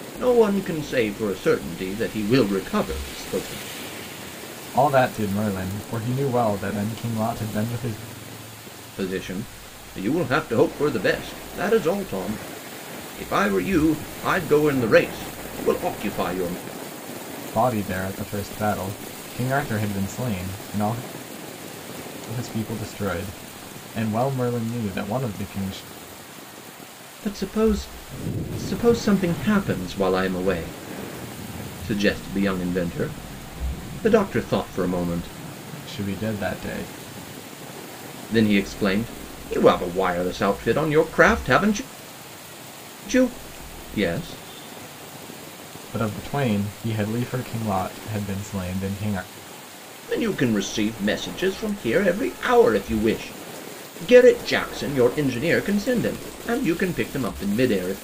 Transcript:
No one can say for a certainty that he will recover his token. All that did Merlin, for he knew well that then King Lot had been with his position. You will have to hope for the best. That is all, Tom. If I were you, I'd go in the race. You will occupy your body there at the first battle. King Arthur had been slain, and all his people destroyed. And well Merlin knew that one of the kings... But suppose something happens while I am away, suggested the young inventor. The doctor thought for a moment. Should be dead that day. Then he exclaimed, You have a wireless outfit on your craft, haven't you? Yes. But of the twain, he had liefer King Lot had been slain than King Arthur. Then you can receive messages from here every hour if you wish. Garrett Jackson, your engineer, can send them, and you can pick them up in midair if